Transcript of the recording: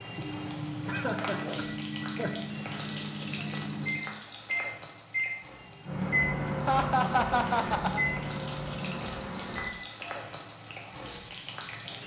(no speech)